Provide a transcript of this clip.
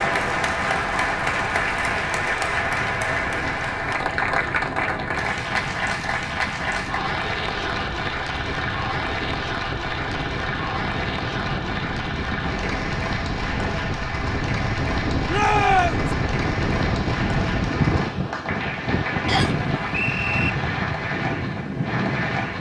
(no speech)